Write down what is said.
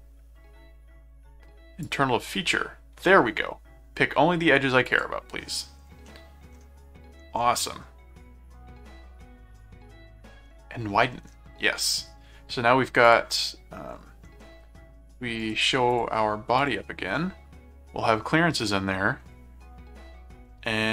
Internal feature. There we go. Pick only the edges I care about, please. Awesome. And widen. Yes. So now we've got... we show our body up again. We'll have clearances in there. And